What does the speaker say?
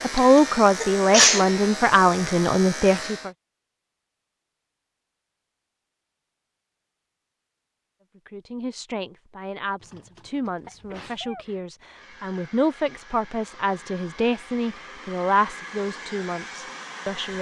Apollo Crosbie left London for Allington on the 31st of recruiting his strength by an absence of 2 months from official cares and with no fixed purpose as to his destiny for the last of those 2 months.